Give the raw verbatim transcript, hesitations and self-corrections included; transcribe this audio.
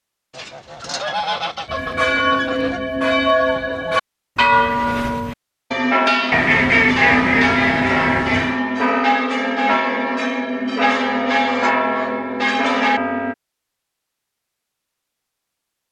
(no speech)